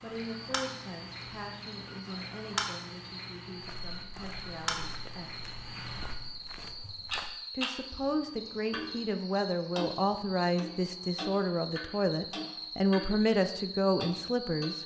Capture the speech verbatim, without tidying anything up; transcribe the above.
But in the third sense, passion is in anything which is reduced from potentiality to X. To suppose that great heat of weather will authorize this disorder of the toilet, and will permit us to go in slippers,